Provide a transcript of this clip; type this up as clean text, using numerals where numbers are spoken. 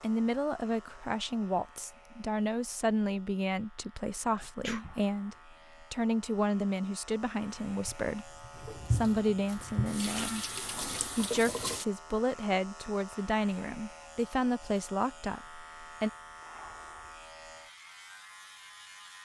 In the middle of a crashing waltz, Darnaud suddenly began to play softly and, turning to one of the men who stood behind him, whispered, "Somebody dancing in there." He jerked his bullet head towards the dining room. They found the place locked up,